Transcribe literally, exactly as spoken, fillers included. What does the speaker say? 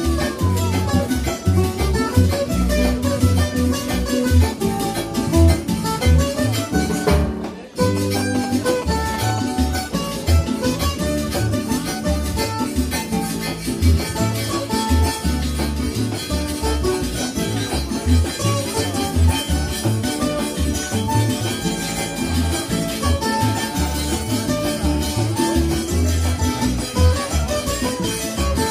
(no speech)